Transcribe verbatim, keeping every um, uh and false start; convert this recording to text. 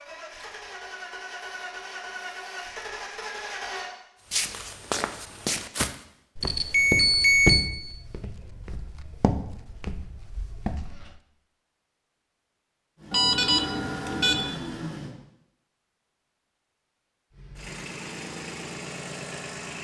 (no speech)